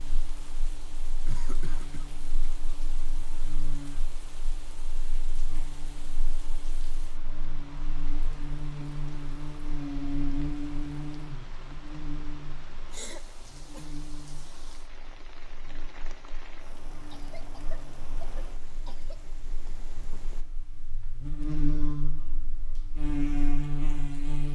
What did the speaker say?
(no speech)